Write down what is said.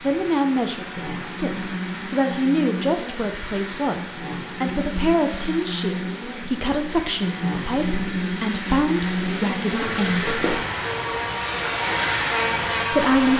Then the man measured with his stick, so that he knew just where the place was, and with a pair of tin shears he cut a section from the pipe and found Raggedy Andy. But I am